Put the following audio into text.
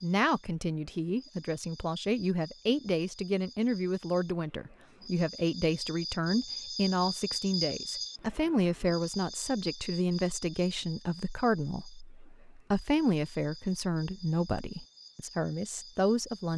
Now, continued he, addressing Planchet, you have 8 days to get an interview with Lord de Winter. You have 8 days to return, in all 16 days. A family affair was not subject to the investigation of the cardinal. A family affair concerned nobody. Aramis, those of London